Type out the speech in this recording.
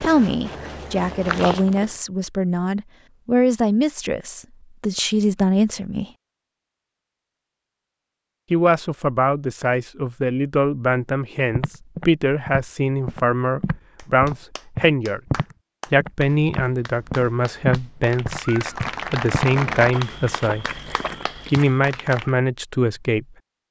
"Tell me, jacket of loveliness," whispered Nod, "where is thy mistress, that she does not answer me?" He was of about the size of the little bantam hens Peter had seen in Farmer Brown's henyard. Jack Penny and the doctor must have been seized at the same time as I. Jimmy might have managed to escape.